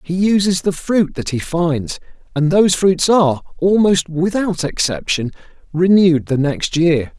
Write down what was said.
He uses the fruit that he finds, and those fruits are, almost without exception, renewed the next year.